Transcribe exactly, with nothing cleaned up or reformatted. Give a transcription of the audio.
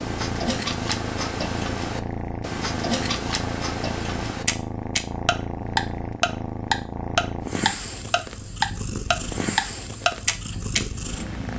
(no speech)